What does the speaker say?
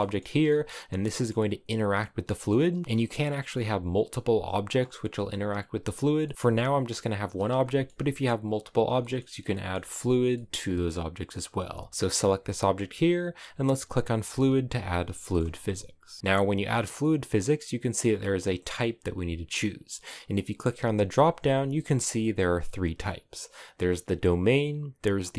object here, and this is going to interact with the fluid, and you can actually have multiple objects which will interact with the fluid. For now, I'm just going to have one object, but if you have multiple objects, you can add fluid to those objects as well. So select this object here, and let's click on fluid to add fluid physics. Now, when you add fluid physics, you can see that there is a type that we need to choose. And if you click here on the drop down, you can see there are 3 types. There's the domain, there's the